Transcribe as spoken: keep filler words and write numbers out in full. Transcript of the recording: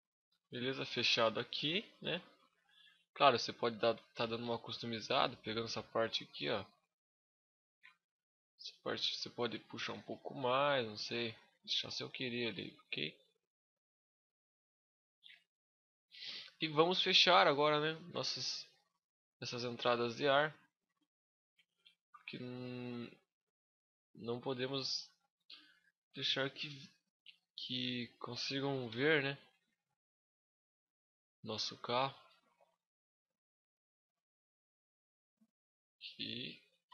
Beleza, fechado aqui, né? Claro, você pode dar, tá dando uma customizada, pegando essa parte aqui, ó. Essa parte você pode puxar um pouco mais, não sei, deixar se eu querer ali, ok? E vamos fechar agora, né, nossas essas entradas de ar, porque hum, não podemos deixar que que consigam ver, né, nosso carro. Aqui.